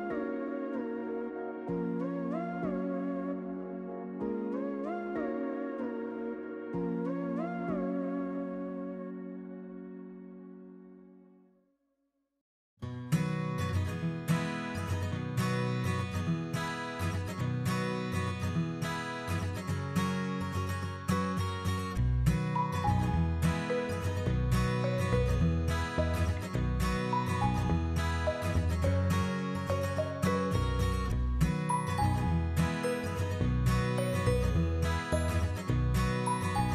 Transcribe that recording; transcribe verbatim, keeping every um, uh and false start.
(no speech)